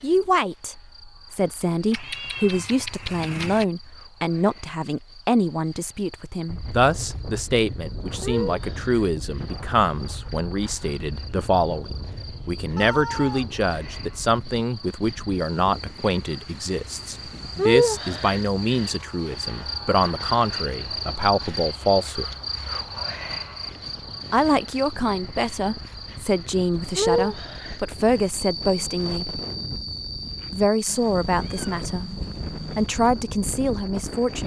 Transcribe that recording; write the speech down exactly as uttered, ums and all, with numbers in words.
You wait, said Sandy, who was used to playing alone and not having anyone dispute with him. Thus, the statement, which seemed like a truism, becomes, when restated, the following. We can never truly judge that something with which we are not acquainted exists. This is by no means a truism, but on the contrary, a palpable falsehood. I like your kind better, said Jean with a shudder, but Fergus said boastingly, very sore about this matter, and tried to conceal her misfortune.